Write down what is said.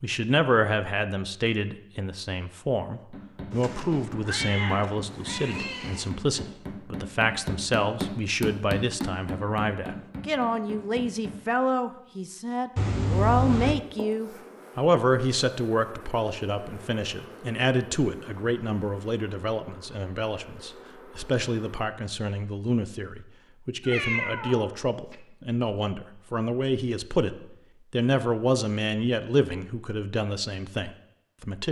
We should never have had them stated in the same form, nor proved with the same marvelous lucidity and simplicity, but the facts themselves we should by this time have arrived at. "Get on, you lazy fellow," he said, "or I'll make you." However, he set to work to polish it up and finish it, and added to it a great number of later developments and embellishments, especially the part concerning the lunar theory, which gave him a deal of trouble, and no wonder, for in the way he has put it, there never was a man yet living who could have done the same thing. The